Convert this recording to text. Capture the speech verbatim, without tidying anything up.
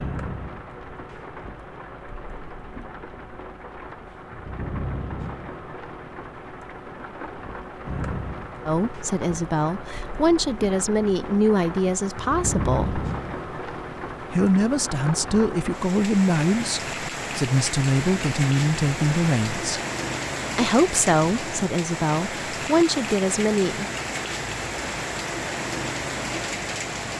"Oh," said Isabel, "one should get as many new ideas as possible." "He'll never stand still if you call him names," said Mister Mabel, getting in and taking the reins. "I hope so," said Isabel. "One should get as many